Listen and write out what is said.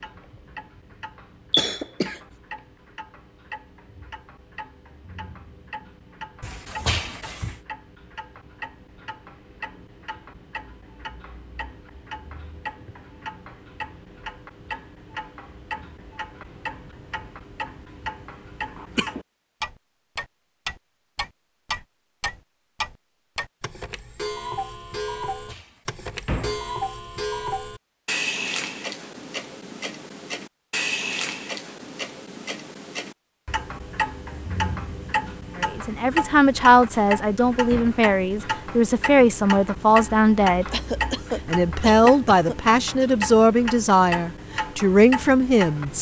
And every time a child says, "I don't believe in fairies," there's a fairy somewhere that falls down dead. And impelled by the passionate absorbing desire to wring from him